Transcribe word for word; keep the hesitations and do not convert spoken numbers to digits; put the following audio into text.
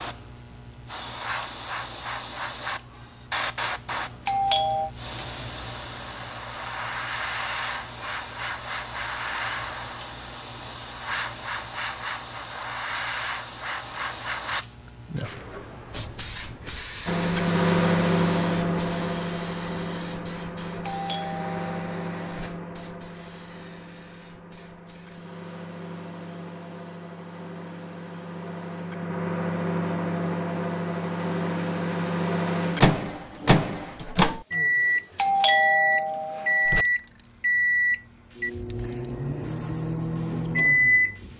(no speech)